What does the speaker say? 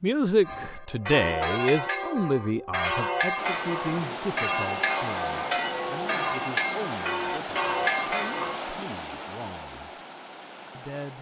Music today is only the art of executing difficult things, and that which is only difficult cannot be wrong. Dead